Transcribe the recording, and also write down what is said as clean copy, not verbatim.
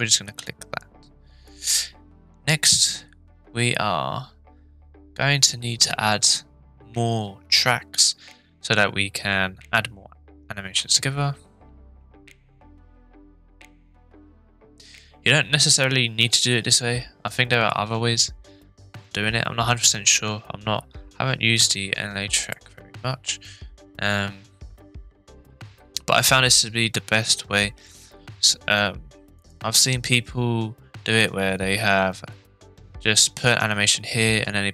we're just going to click that. Next, we are going to need to add more tracks so that we can add more animations together. You don't necessarily need to do it this way. I think there are other ways of doing it. I'm not 100% sure. I haven't used the NLA track very much, but I found this to be the best way. I've seen people do it where they have just put an animation here and then they